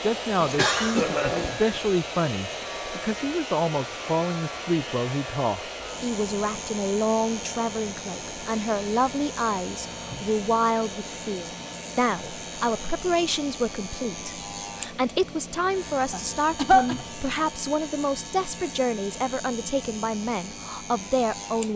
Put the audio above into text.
Just now they seemed especially funny because he was almost falling asleep while he talked. He was wrapped in a long traveling cloak, and her lovely eyes were wild with fear. Now our preparations were complete, and it was time for us to start upon perhaps one of the most desperate journeys ever undertaken by men of their own